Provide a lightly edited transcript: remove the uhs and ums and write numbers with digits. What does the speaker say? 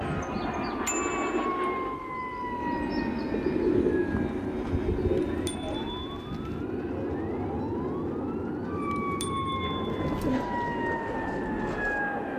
(no speech)